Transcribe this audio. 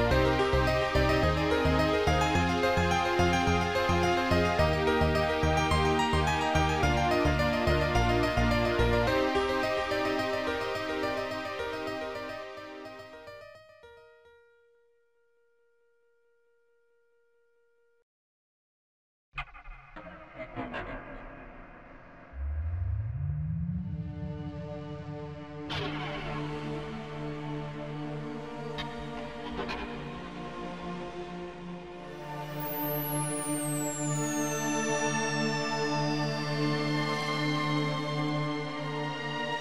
(no speech)